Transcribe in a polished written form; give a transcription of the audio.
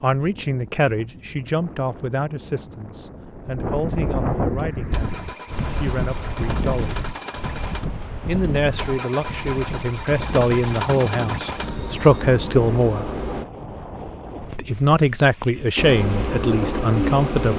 On reaching the carriage, she jumped off without assistance, and holding up her riding hat, she ran up to greet Dolly. In the nursery, the luxury which had impressed Dolly in the whole house struck her still more. If not exactly ashamed, at least uncomfortable.